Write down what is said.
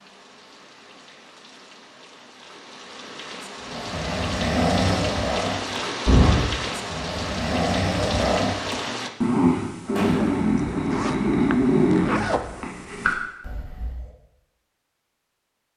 (no speech)